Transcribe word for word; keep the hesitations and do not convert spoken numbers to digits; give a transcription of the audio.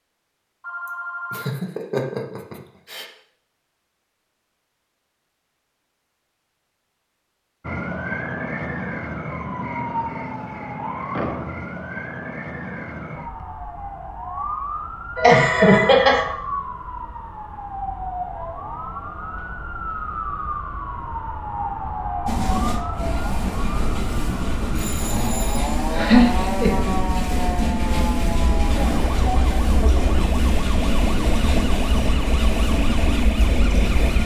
(no speech)